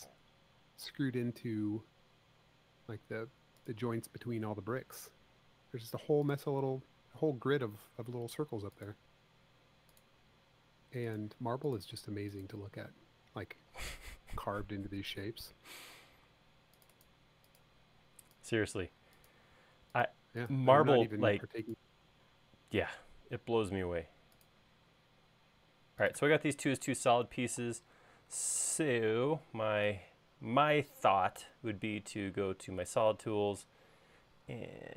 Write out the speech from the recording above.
screwed into like the joints between all the bricks. There's just a whole mess of whole grid of little circles up there. And marble is just amazing to look at, like carved into these shapes. Seriously. Marble, like, yeah, it blows me away. All right, so I got these two solid pieces. So my thought would be to go to my solid tools and